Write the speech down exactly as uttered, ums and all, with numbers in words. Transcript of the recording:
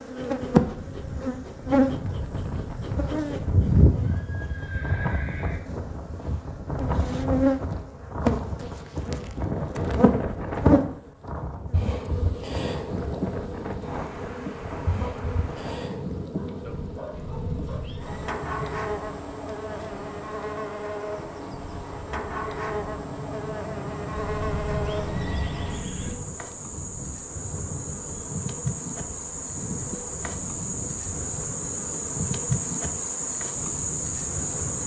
(no speech)